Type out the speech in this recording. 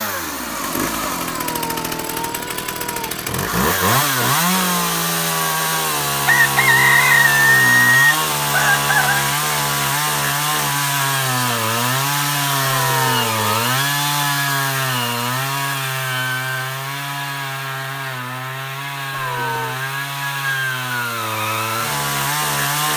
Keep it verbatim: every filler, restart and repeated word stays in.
(no speech)